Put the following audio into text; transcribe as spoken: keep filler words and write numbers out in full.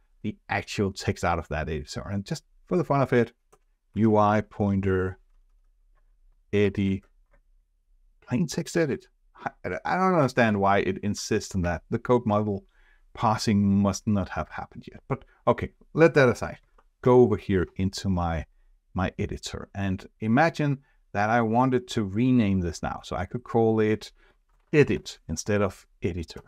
the actual text out of that editor. And just for the fun of it, U I pointer edit plain text edit. I don't understand why it insists on that. The code model parsing must not have happened yet. But okay, let that aside. Go over here into my, my editor and imagine that I wanted to rename this now. So I could call it edit instead of editor.